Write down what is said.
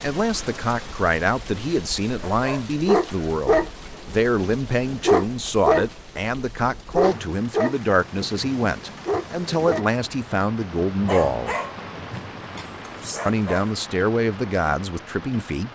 At last the cock cried out that he had seen it lying beneath the world. There Limpang Tung sought it, and the cock called to him through the darkness as he went, until at last he found the golden ball. Running down the stairway of the gods with tripping feet,